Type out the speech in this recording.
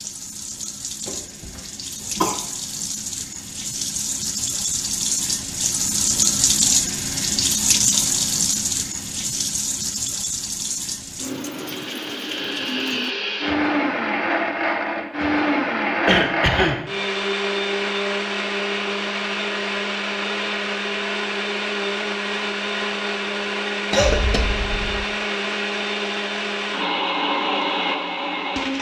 (no speech)